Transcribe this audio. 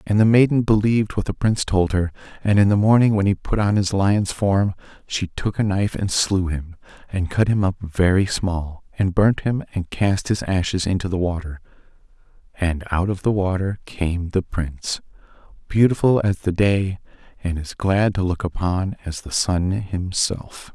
And the maiden believed what the prince told her, and in the morning when he put on his lion's form, she took a knife and slew him, and cut him up very small, and burnt him and cast his ashes into the water. And out of the water came the prince, beautiful as the day, and as glad to look upon as the sun himself.